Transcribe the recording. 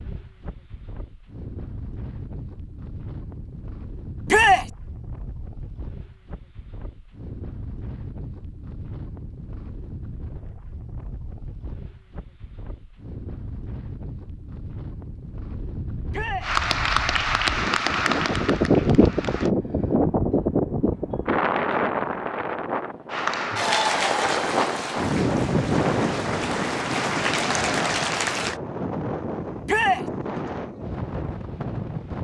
(no speech)